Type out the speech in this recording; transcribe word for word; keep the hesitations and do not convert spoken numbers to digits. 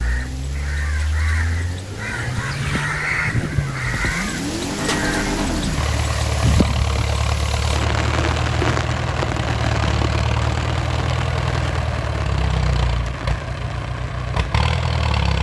(no speech)